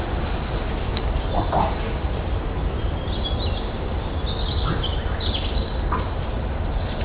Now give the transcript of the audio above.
(no speech)